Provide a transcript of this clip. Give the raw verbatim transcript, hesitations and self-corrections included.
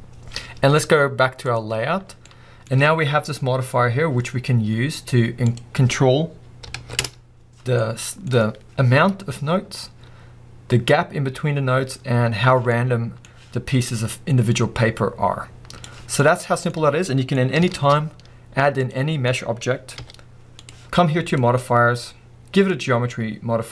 And let's go back to our layout. And now we have this modifier here, which we can use to in control the, the amount of notes, the gap in between the notes, and how random the pieces of individual paper are. So that's how simple that is. And you can at any time add in any mesh object, come here to your modifiers, give it a geometry modifier,